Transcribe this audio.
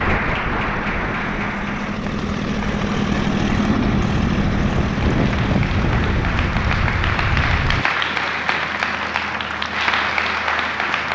(no speech)